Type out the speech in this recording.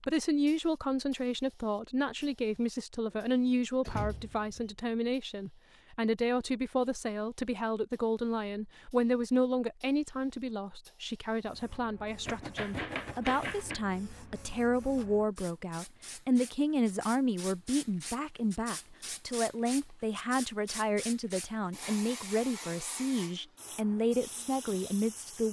But this unusual concentration of thought naturally gave Mrs. Tulliver an unusual power of device and determination, and a day or two before the sale, to be held at the Golden Lion, when there was no longer any time to be lost, she carried out her plan by a stratagem. About this time, a terrible war broke out, and the king and his army were beaten back and back, till at length they had to retire into the town and make ready for a siege, and laid it snugly amidst the